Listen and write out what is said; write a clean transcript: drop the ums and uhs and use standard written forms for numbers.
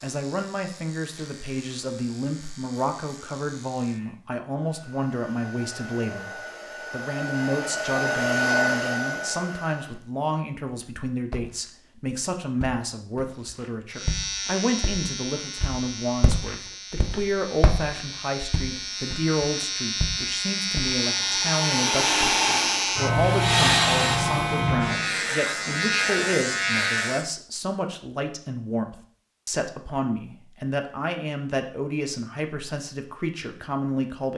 As I run my fingers through the pages of the limp, Morocco-covered volume, I almost wonder at my wasted labor. The random notes jotted down now and then, sometimes with long intervals between their dates, make such a mass of worthless literature. I went into the little town of Wandsworth, the queer, old-fashioned high street, the dear old street, which seems to me like a town in a Dutch picture, where all the tints are of somber brown, yet in which there is, nevertheless, so much light and warmth set upon me, and that I am that odious and hypersensitive creature commonly called